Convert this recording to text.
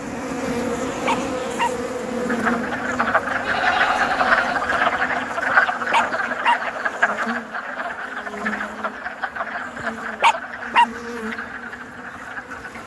(no speech)